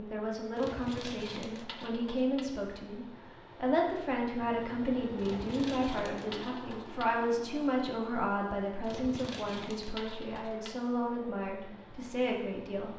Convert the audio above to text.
There was a little conversation, when he came and spoke to me. I let the friend who had accompanied me do my part of the talking, for I was too much overawed by the presence of one whose poetry I had so long admired to say a great deal.